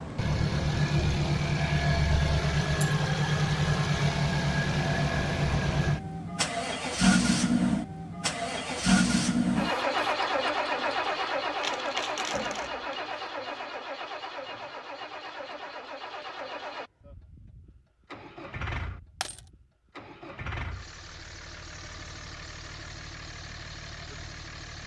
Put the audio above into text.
(no speech)